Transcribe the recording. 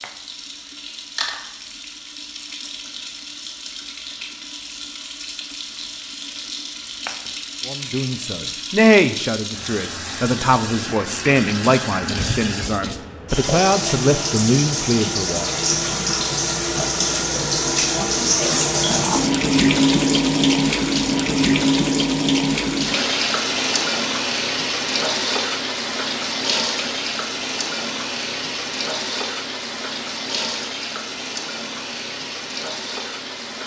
While doing so, "Nay!" shouted the druid, at the top of his voice, standing likewise and extending his arms. But the clouds had left the moon clear for a while.